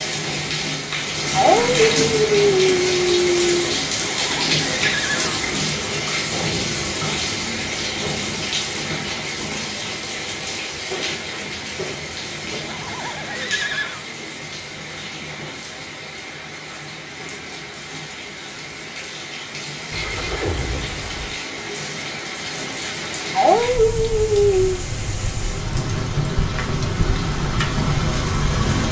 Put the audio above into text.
Oh. Oh.